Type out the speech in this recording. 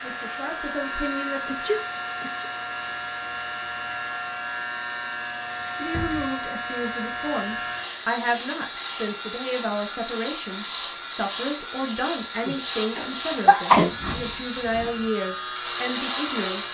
Queste qua possiamo prendere tutto. Have you removed a series of the spawn? I have not, since the day of our separation, suffered or done anything considerable in the juvenile years, and the ignorance